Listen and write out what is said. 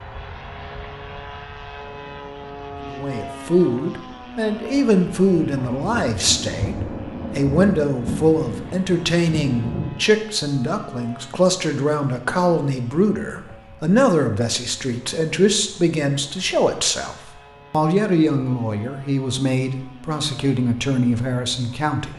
In the way of food, and even food in the live state, a window full of entertaining chicks and ducklings clustered round a colony brooder, another of Vesey Street's interests begins to show itself. While yet a young lawyer, he was made prosecuting attorney of Harrison County.